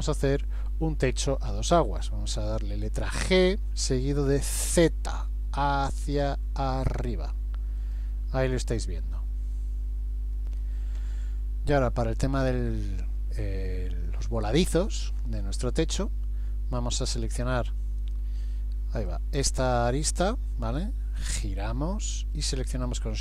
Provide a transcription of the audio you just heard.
a hacer un techo a dos aguas. Vamos a darle letra G seguido de Z hacia arriba. Ahí lo estáis viendo. Y ahora para el tema de los voladizos de nuestro techo, vamos a seleccionar, ahí va, esta arista, ¿vale? Giramos y seleccionamos con